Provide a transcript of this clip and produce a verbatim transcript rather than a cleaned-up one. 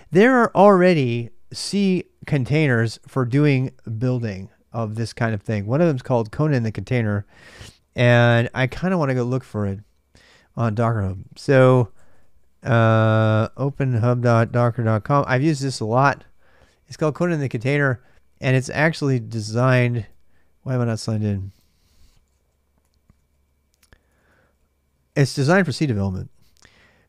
There are already C containers for doing building of this kind of thing. One of them is called Conan the Container, and I kind of want to go look for it on Docker Hub. So uh, open hub dot docker dot com. I've used this a lot. It's called Conan the Container, and it's actually designed. Why am I not signed in? It's designed for C development.